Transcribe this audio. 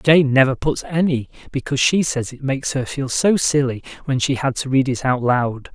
Jane never puts any because she says it makes her feel so silly when she had to read it out loud.